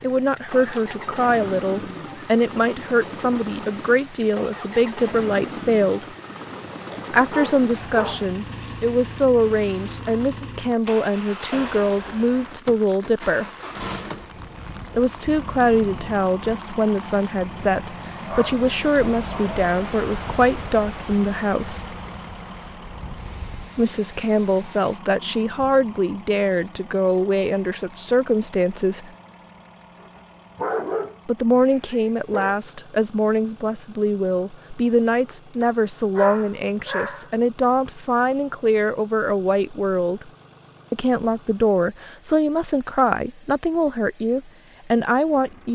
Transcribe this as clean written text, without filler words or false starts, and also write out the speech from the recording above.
It would not hurt her to cry a little, and it might hurt somebody a great deal if the Big Dipper light failed. After some discussion, it was so arranged, and Mrs. Campbell and her 2 girls moved to the Little Dipper. It was too cloudy to tell just when the sun had set, but she was sure it must be down, for it was quite dark in the house. Mrs. Campbell felt that she hardly dared to go away under such circumstances. But the morning came at last, as mornings blessedly will, be the nights never so long and anxious, and it dawned fine and clear over a white world. I can't lock the door, so you mustn't cry. Nothing will hurt you, and I want you